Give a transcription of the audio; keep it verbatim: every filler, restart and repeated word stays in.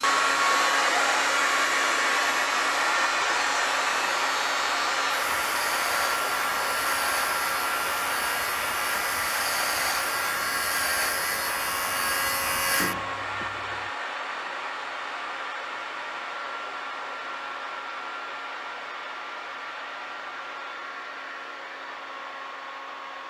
(no speech)